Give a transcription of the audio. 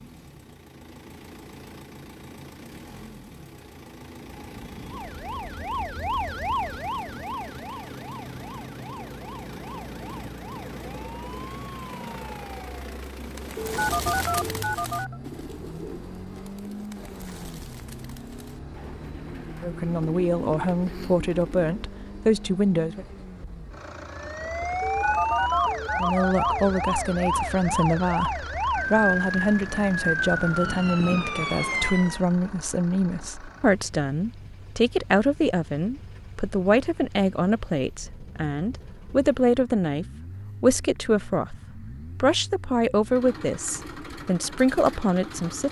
Broken on the wheel or hung, ported or burnt. Those two windows were... And oh look, all the Gasconades of France in Navarre. Raoul had 100 times heard Job and D'Artagnan named together as the twins Romulus and Remus. Part's done. Take it out of the oven, put the white of an egg on a plate, and, with the blade of the knife, whisk it to a froth. Brush the pie over with this, then sprinkle upon it some